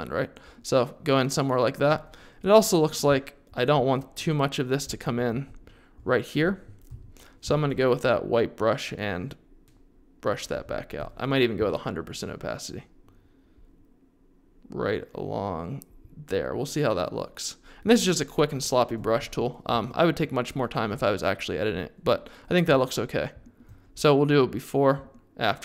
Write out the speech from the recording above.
right? So go in somewhere like that. It also looks like I don't want too much of this to come in right here. So I'm going to go with that white brush and brush that back out. I might even go with 100% opacity right along there. We'll see how that looks. And this is just a quick and sloppy brush tool. I would take much more time if I was actually editing it, but I think that looks okay. So we'll do it before, after.